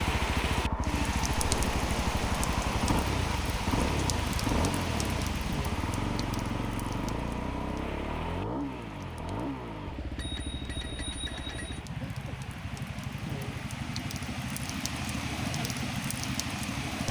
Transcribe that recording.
(no speech)